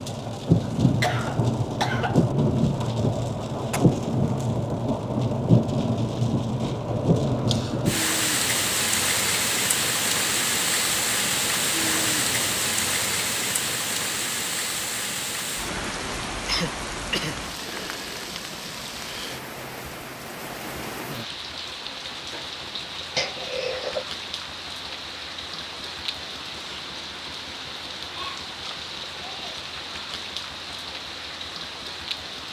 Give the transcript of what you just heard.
(no speech)